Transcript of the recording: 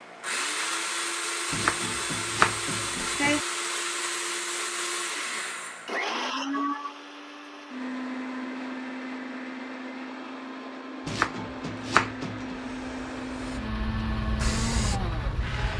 Okay.